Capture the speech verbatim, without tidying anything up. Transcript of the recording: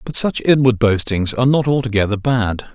But such inward boastings are not altogether bad.